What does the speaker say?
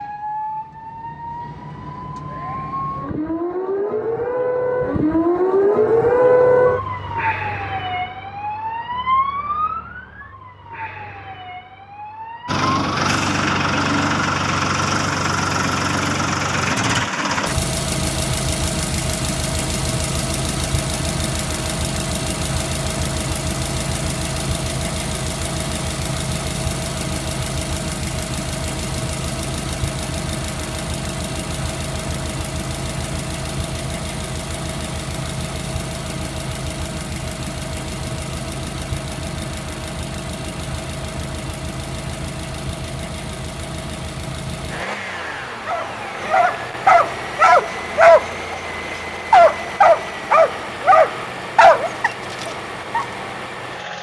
(no speech)